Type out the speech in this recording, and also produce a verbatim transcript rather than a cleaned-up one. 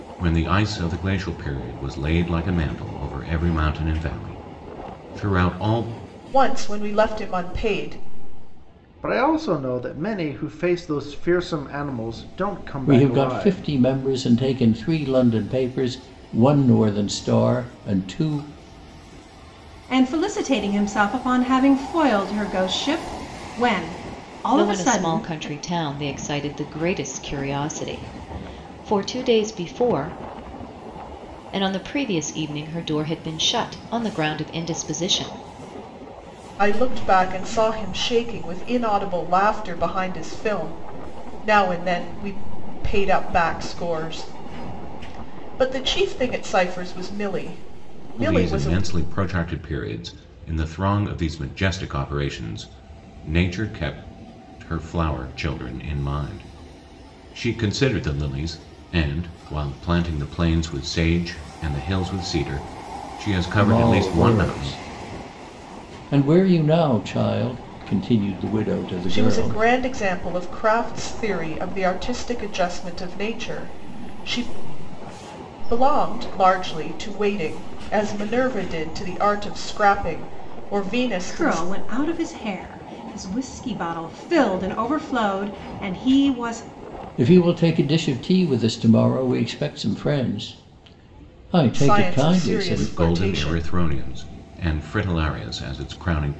when the ice of the glacial period was laid like a mantle over every mountain and valley. Throughout all... Once when we left him unpaid. But I also know that many who face those fearsome animals don't come back alive. We have got fifty members and taken three London papers, one Northern Star, and two... And felicitating himself upon having foiled her ghost ship, when, all Though of a sudden... in a small country town, they excited the greatest curiosity. For two days before, and on the previous evening, her door had been shut on the ground of indisposition. I looked back and saw him shaking with inaudible laughter behind his film. Now and then we paid up back scores. But the chief thing at Cyphers was Millie. Millie was immensely a... protracted periods, in the throng of these majestic operations, nature kept her flower children in mind. She considered the lilies, and, while planting the plains with sage and the hills with cedar, she has covered at least one mountain. And where are you now, child? Continued the widow to the girl. She was a grand example of Kraft's theory of the artistic adjustment of nature. She belonged largely to waiting, as Minerva did to the art of scrapping, or Venus... Curl went out of his hair, his whiskey bottle filled and overflowed, and he was... If you will take a dish of tea with us tomorrow, we expect some friends. I take Science it kindly, said Golden Erythronians, and Fritillarias as its crowning